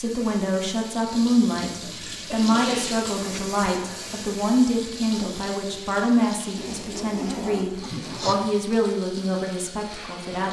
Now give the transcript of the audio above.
Through the window shuts out the moonlight that might have struggled with the light of the one dim candle by which Bartle Massey is pretending to read while he is really looking over his spectacles at Adam.